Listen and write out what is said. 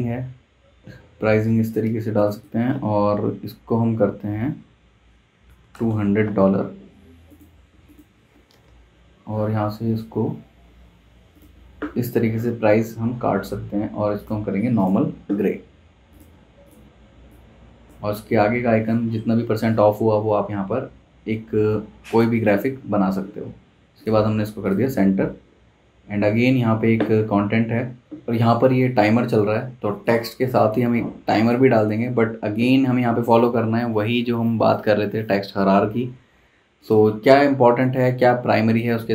है प्राइसिंग इस तरीके से डाल सकते हैं और इसको हम करते हैं $200 और यहाँ से इसको इस तरीके से प्राइस हम काट सकते हैं और इसको हम करेंगे नॉर्मल ग्रे और इसके आगे का आइकन जितना भी % ऑफ हुआ वो आप यहाँ पर एक कोई भी ग्राफिक बना सकते हो। इसके बाद हमने इसको कर दिया सेंटर एंड अगेन यहाँ पे एक कंटेंट है और यहाँ पर ये टाइमर चल रहा है तो टेक्स्ट के साथ ही हम एक टाइमर भी डाल देंगे, बट अगेन हमें यहाँ पे फॉलो करना है वही जो हम बात कर रहे थे टेक्स्ट हायरार्की। सो क्या इंपॉर्टेंट है क्या प्राइमरी है उसके